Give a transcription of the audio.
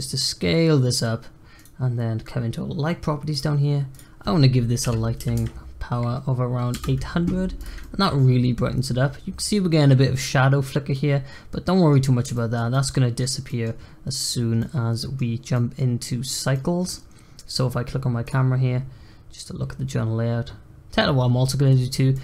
just to scale this up and then come into light properties down here. I want to give this a lighting power of around 800, and that really brightens it up. You can see we're getting a bit of shadow flicker here, but don't worry too much about that. That's going to disappear as soon as we jump into cycles. So if I click on my camera here, just to look at the journal layout, tell you what I'm also going to do too,